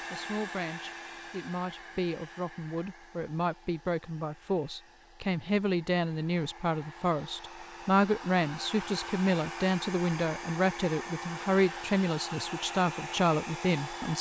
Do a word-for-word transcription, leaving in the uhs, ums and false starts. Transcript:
A small branch, it might be of rotten wood, or it might be broken by force, came heavily down in the nearest part of the forest. Margaret ran, swift as Camilla, down to the window, and rapped at it with a hurried tremulousness which startled Charlotte within.